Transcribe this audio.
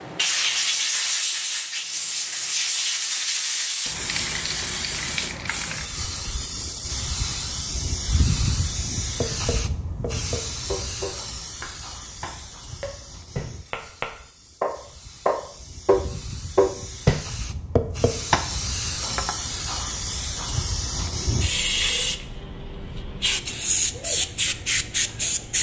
(no speech)